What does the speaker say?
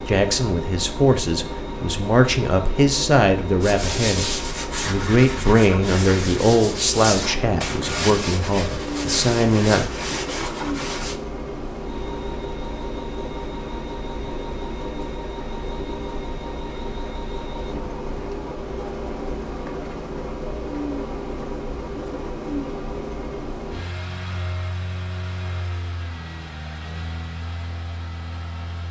Jackson with his forces was marching up his side of the Rappahannock, and the great brain under the old slouch hat was working hard. The sign went up.